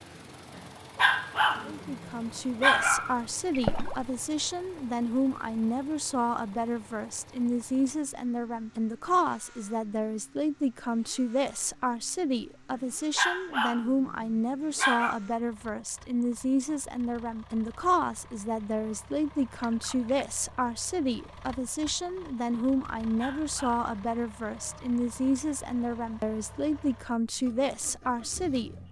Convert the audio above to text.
We come to this, our city, a physician than whom I never saw a better versed in diseases and their remedies. And the cause is that there is lately come to this, our city, a physician than whom I never saw a better versed in diseases and their remedies. And the cause is that there is lately come to this, our city, a physician than whom I never saw a better versed in diseases and their remedies. There is lately come to this, our city,